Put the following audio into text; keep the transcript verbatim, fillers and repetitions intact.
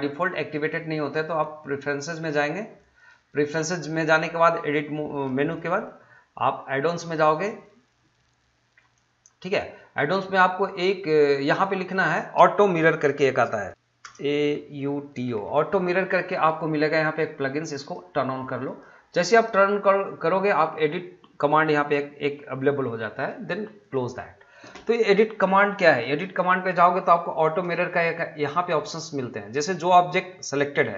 Default activated नहीं होते तो आप प्रेफरेंसेस में जाएंगे। प्रेफरेंसेस में जाने के बाद एडिट मेनू के बाद आप एड-ऑन्स में जाओगे, ठीक है। एड-ऑन्स में आपको एक यहाँ पे लिखना है ऑटो मिरर करके एक आता है, ए U T O, auto mirror करके आपको मिलेगा यहाँ पे एक प्लगइन्स, इसको टर्न ऑन कर लो। जैसे आप टर्न कर, करोगे आप एडिट कमांड यहाँ पे एक, एक अवेलेबल हो जाता है, देन क्लोज दैट। तो ये एडिट कमांड क्या है, एडिट कमांड पे जाओगे तो आपको ऑटो मिरर का यहाँ पे ऑप्शंस मिलते हैं। जैसे जो ऑब्जेक्ट सेलेक्टेड है